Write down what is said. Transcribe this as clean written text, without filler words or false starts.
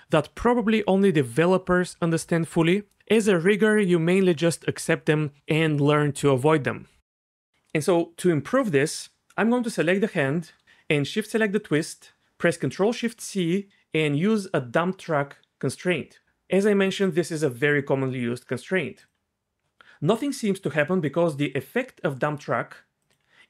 that probably only developers understand fully. As a rigger, you mainly just accept them and learn to avoid them. And so to improve this, I'm going to select the hand and shift select the twist, press Ctrl-Shift-C and use a dump truck constraint. As I mentioned, this is a very commonly used constraint. Nothing seems to happen because the effect of dump truck